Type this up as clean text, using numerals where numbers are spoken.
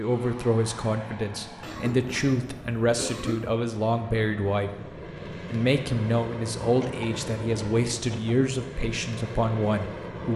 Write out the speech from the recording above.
overthrow his confidence in the truth and rectitude of his long-buried wife, and make him know in his old age that he has wasted years of patience upon one